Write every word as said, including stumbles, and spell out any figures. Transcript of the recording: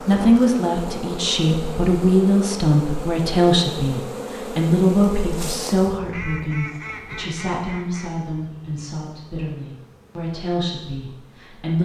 Nothing was left to each sheep but a wee little stump where a tail should be, and little Bo Peep was so heartbroken that she sat down beside them and sobbed bitterly. Where a tail should be,